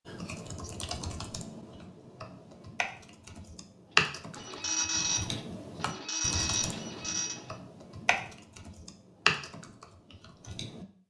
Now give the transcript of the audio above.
(no speech)